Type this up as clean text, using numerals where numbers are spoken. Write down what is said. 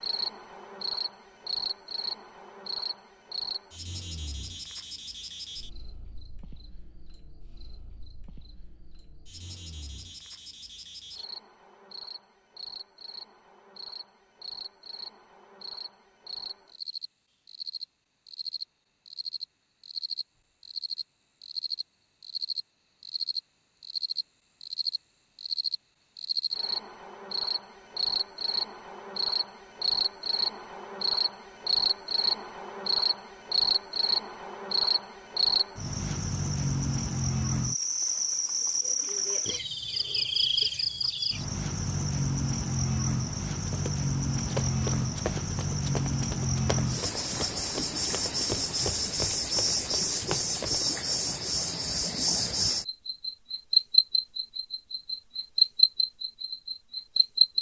(no speech)